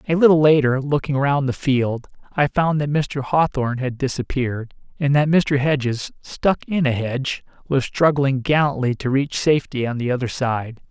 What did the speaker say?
A little later, looking around the field, I found that Mr. Hawthorne had disappeared, and that Mr. Hedges, stuck in a hedge, was struggling gallantly to reach safety on the other side.